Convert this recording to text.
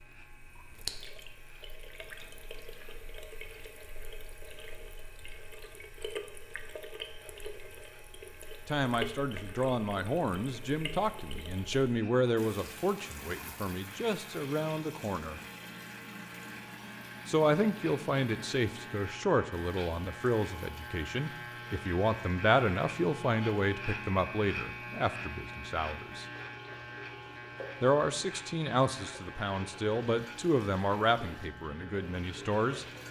Time I started drawing my horns, Jim talked to me and showed me where there was a fortune waiting for me just around the corner. So I think you'll find it safe to go short a little on the frills of education. If you want them bad enough, you'll find a way to pick them up later, after business hours. There are 16 ounces to the pound still, but 2 of them are wrapping paper in a good many stores,